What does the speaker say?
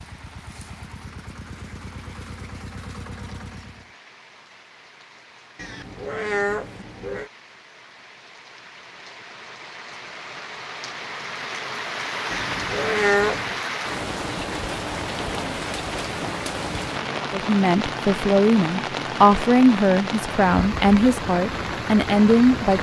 He meant for Florina, offering her his crown and his heart, and ending by